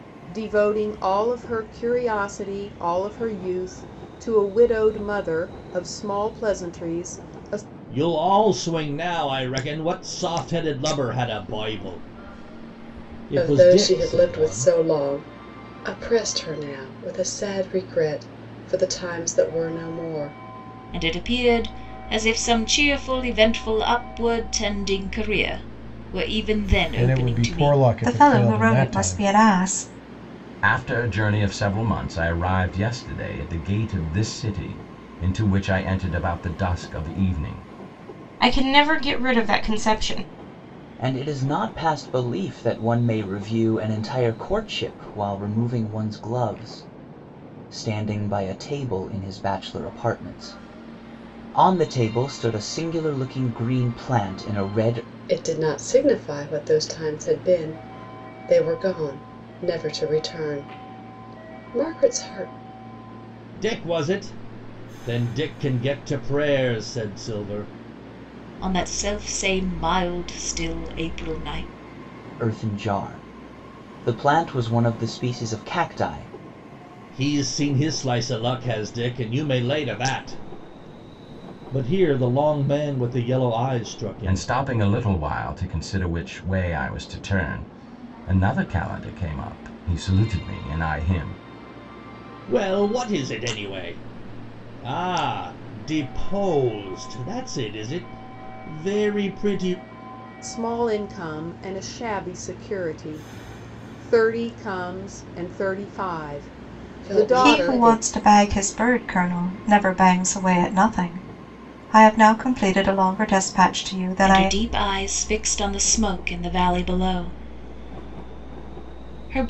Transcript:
devoting all of her curiosity, all of her youth, to a widowed mother, of small pleasantries. You'll all swing now, I reckon. What soft-headed lubber had a Bible? Of those she had lived with so long, oppressed her now with a sad regret for the times that were no more. And it appeared as if some cheerful, eventful, upward-tending career were even then opening to me. The fellow who wrote it must be an ass. After a journey of several months, I arrived yesterday at the gate of this city, into which I entered about the dusk of the evening. I can never get rid of that conception. And it is not past belief that one may review an entire courtship while removing one's gloves, standing by a table in his bachelor apartments. On the table stood a singular-looking green plant in a red... It did not signify what those times had been. They were gone, never to return. Margaret's heart... Dick, was it? Then Dick can get to prayers, said Silver. On that self-same mild, still April night. Earthen jar. The plant was one of the species of cacti. He's seen his slice of luck, has Dick, and you may lay to that. But here the long man with the yellow eyes struck in. And stopping a little while to consider which way I was to turn, another calendar came up. He saluted me, and I him. Well, what is it, anyway? Ah, deposed. That's it, is it? Very pretty. Small income and a shabby security. 30 comes and 35. The daughter... He who wants to bag his bird, Colonel, never bangs away at nothing. I have now completed a longer dispatch to you than her deep eyes fixed on the smoke in the valley below.